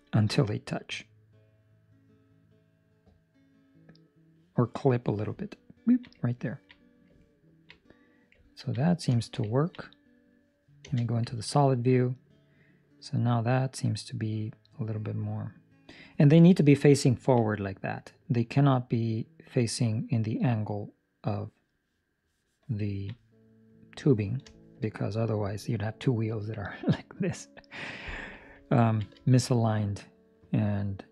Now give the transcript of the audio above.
until they touch. Or clip a little bit. Boop, right there. So that seems to work. Let me go into the solid view. So now that seems to be a little bit more. And they need to be facing forward like that. They cannot be facing in the angle of the tubing, because otherwise you'd have two wheels that are like this, misaligned, and